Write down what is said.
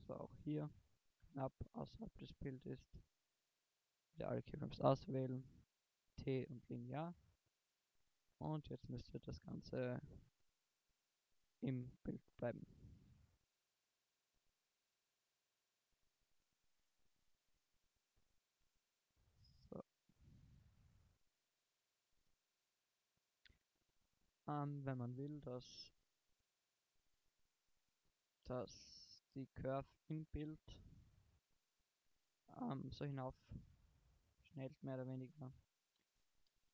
Das war auch hier knapp außerhalb des Bildes. Wieder alle Keyframes auswählen, T und linear. Und jetzt müsste das Ganze im Bild bleiben. So. Wenn man will, dass die Curve im Bild so hinauf schnellt, mehr oder weniger,